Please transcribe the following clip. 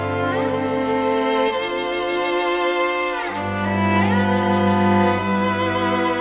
(no speech)